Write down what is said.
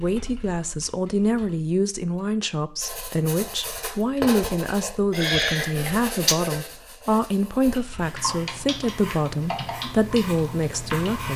weighty glasses ordinarily used in wine shops, and which, while looking as though they would contain half a bottle, are in point of fact so thick at the bottom that they hold next to nothing.